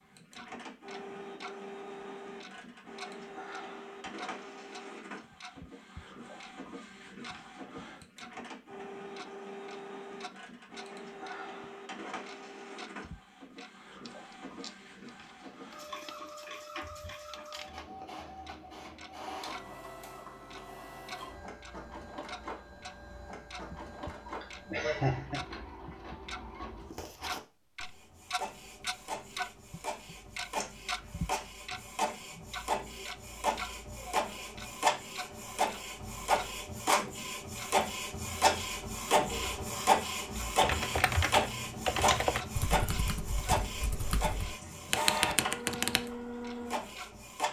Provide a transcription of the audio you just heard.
(no speech)